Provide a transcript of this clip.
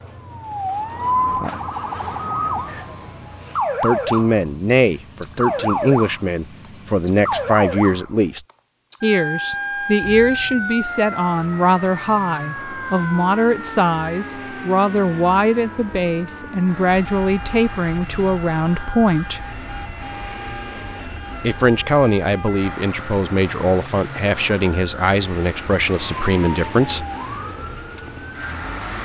13 men, nay, for 13 Englishmen, for the next 5 years at least. Ears. The ears should be set on rather high, of moderate size, rather wide at the base, and gradually tapering to a round point. A French colony, I believe, interposed Major Oliphant, half shutting his eyes with an expression of supreme indifference.